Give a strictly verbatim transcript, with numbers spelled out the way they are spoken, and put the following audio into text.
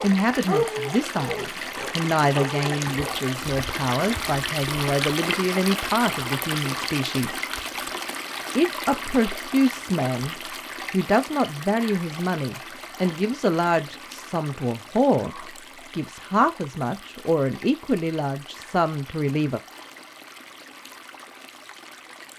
Inhabitants of this island can neither gain riches nor powers by taking away the liberty of any part of the human species. If a profuse man, who does not value his money and gives a large sum to a whore, gives half as much or an equally large sum to relieve a